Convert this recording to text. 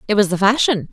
It was the fashion.